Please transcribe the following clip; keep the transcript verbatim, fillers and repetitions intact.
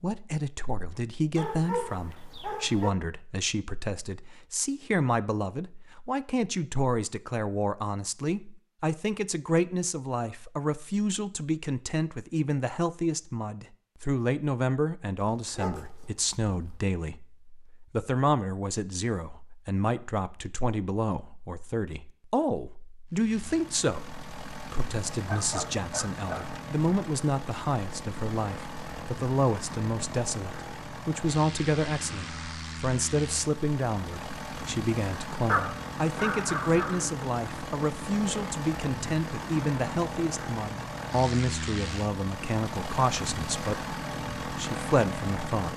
What editorial did he get that from? She wondered as she protested. See here, my beloved, why can't you Tories declare war honestly? I think it's a greatness of life, a refusal to be content with even the healthiest mud. Through late November and all December, it snowed daily. The thermometer was at zero and might drop to twenty below or thirty. Oh, do you think so? Protested Missus Jackson Elder. The moment was not the highest of her life, but the lowest and most desolate, which was altogether excellent, for instead of slipping downward, she began to climb. I think it's a greatness of life, a refusal to be content with even the healthiest mud. All the mystery of love and mechanical cautiousness, but she fled from the thought.